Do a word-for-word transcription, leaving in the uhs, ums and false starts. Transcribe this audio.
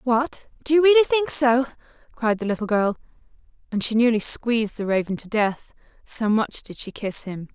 "What? Do you really think so?" cried the little girl, and she nearly squeezed the raven to death, so much did she kiss him.